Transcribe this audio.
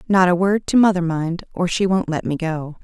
Not a word to Mother mind, or she won't let me go.